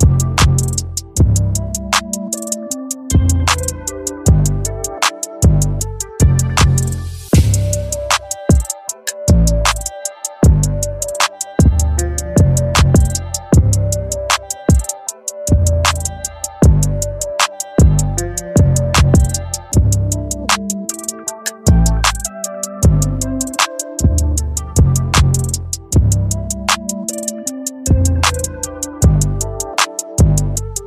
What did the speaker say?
(no speech)